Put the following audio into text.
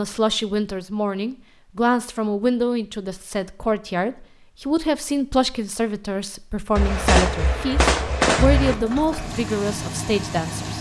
a slushy winter's morning, glanced from a window into the said courtyard, he would have seen Plushkin's servitors performing salutary feats worthy of the most vigorous of stage dancers.